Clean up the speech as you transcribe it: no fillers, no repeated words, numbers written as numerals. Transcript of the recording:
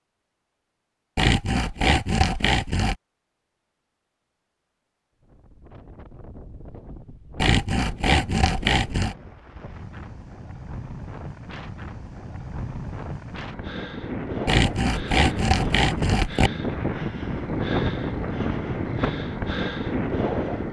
(no speech)